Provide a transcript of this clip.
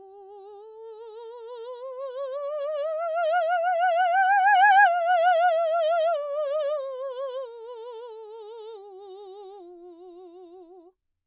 (no speech)